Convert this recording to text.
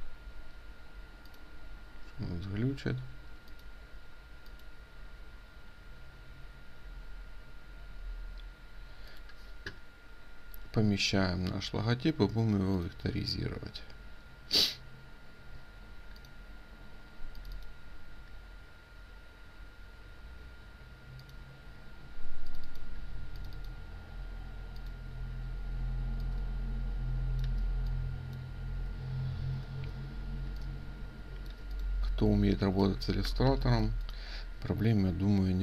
Глючит. Помещаем наш логотип и будем его векторизировать. Кто умеет работать с иллюстратором, проблем, я думаю,